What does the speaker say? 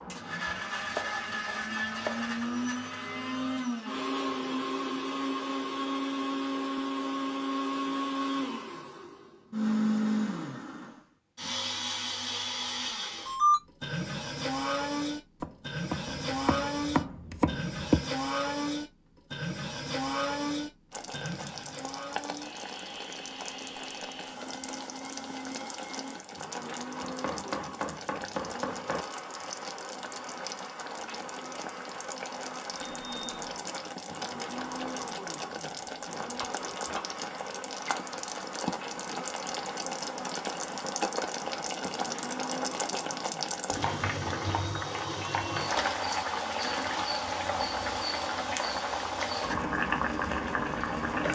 (no speech)